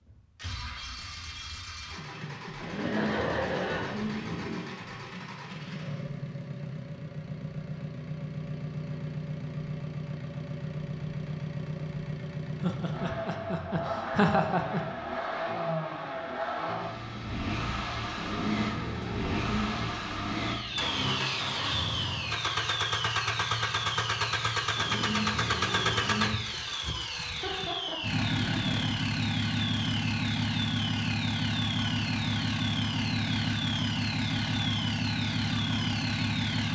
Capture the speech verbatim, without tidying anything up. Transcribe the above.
(no speech)